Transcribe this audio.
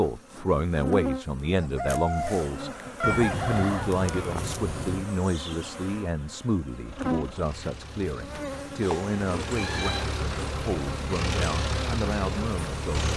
throwing their weight on the end of their long poles. The big canoe glided on swiftly, noiselessly, and smoothly towards Arsat's clearing, till in a great rapid the poles broke down, and the loud murmur